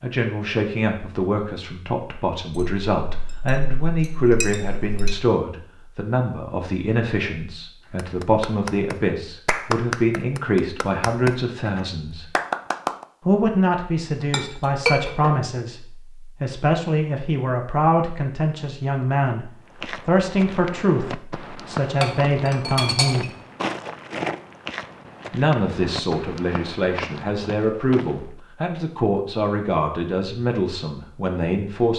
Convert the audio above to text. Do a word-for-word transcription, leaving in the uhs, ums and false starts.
A general shaking up of the workers from top to bottom would result, and when equilibrium had been restored, the number of the inefficients at the bottom of the abyss would have been increased by hundreds of thousands. Who would not be seduced by such promises, especially if he were a proud, contentious young man, thirsting for truth, such as they then found me? None of this sort of legislation has their approval, and the courts are regarded as meddlesome when they enforce